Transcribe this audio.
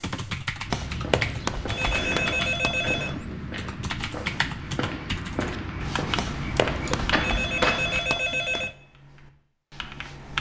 (no speech)